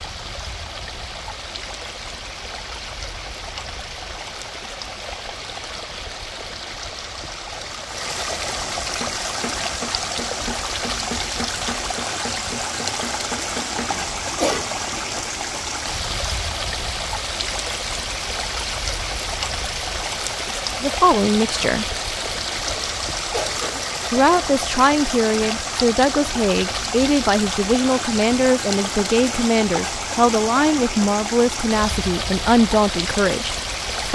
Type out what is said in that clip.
The following mixture. Throughout this trying period, Sir Douglas Haig, aided by his divisional commanders and his brigade commanders, held a line with marvelous tenacity and undaunted courage.